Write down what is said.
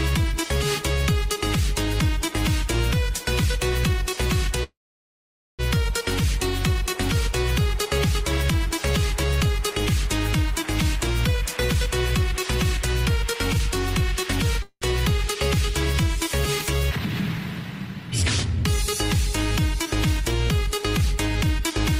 (no speech)